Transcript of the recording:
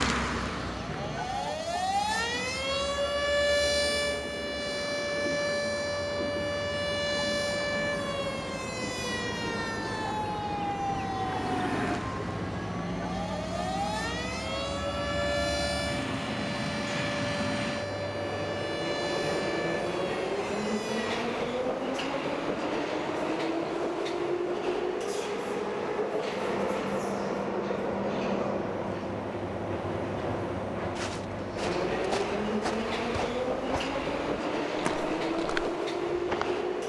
(no speech)